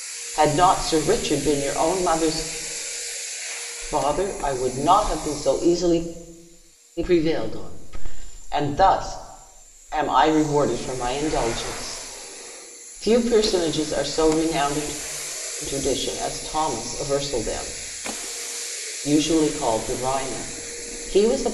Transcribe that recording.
Had not Sir Richard been your own mother's father, I would not have been so easily prevailed on, and thus am I rewarded for my indulgence. Few personages are so renowned in tradition as Thomas of Ercildown, usually called the Rhymer. He was the